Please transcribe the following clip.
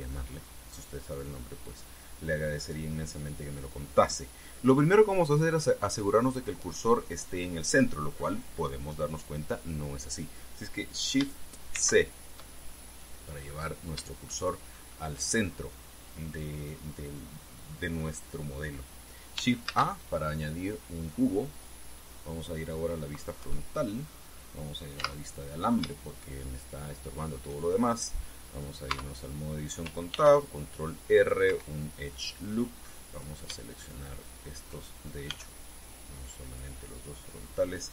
llamarle, si usted sabe el nombre, pues le agradecería inmensamente que me lo contase. Lo primero que vamos a hacer es asegurarnos de que el cursor esté en el centro, lo cual podemos darnos cuenta no es así. Así es que Shift C para llevar nuestro cursor al centro de nuestro modelo. Shift A para añadir un cubo. Vamos a ir ahora a la vista frontal. Vamos a ir a la vista de alambre porque me está estorbando todo lo demás. Vamos a irnos al modo edición con Tab, Control R, un Edge Loop. Vamos a seleccionar estos, de hecho, no solamente los dos frontales,